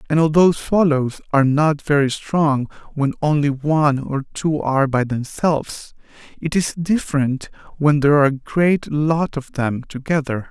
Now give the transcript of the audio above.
And although swallows are not very strong when only one or two are by themselves, it is different when there are a great lot of them together.